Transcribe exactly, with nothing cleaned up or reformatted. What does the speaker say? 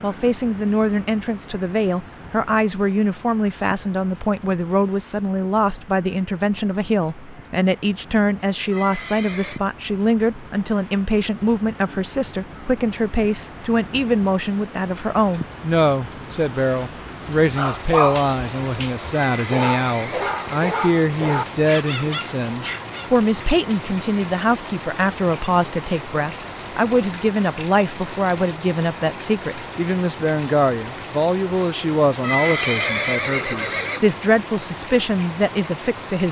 while facing the northern entrance to the vale. Her eyes were uniformly fastened on the point where the road was suddenly lost by the intervention of a hill, and at each turn as she lost sight of the spot she lingered until an impatient movement of her sister quickened her pace to an even motion with that of her own. "No," said Beryl, raising his pale eyes and looking as sad as any owl. "I fear he is dead in his sin." "Poor Miss Peyton," continued the housekeeper after a pause to take breath. "I would have given up life before I would have given up that secret." Even Miss Berengaria, voluble as she was on all occasions, had her piece. "This dreadful suspicion that is affixed to his